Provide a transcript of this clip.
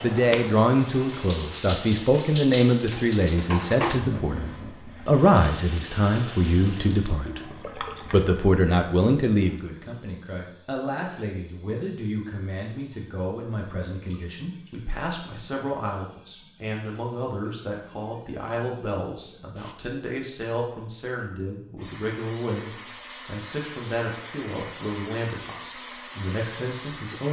The day drawing to a close, Safi spoke in the name of the three ladies and said to the porter, "Arise, it is time for you to depart." But the porter, not willing to leave good company, cried, "Alas, ladies, whither do you command me to go in my present condition?" We passed by several islands, and among others that called the Isle of Bells, about 10 days' sail from Serendib with a regular wind, and 6 from that of Tilo, where we landed us. The next instant his own